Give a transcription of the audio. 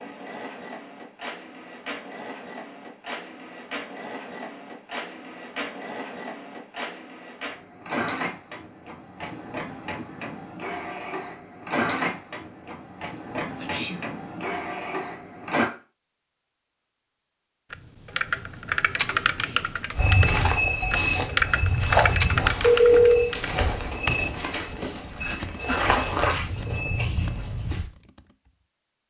(no speech)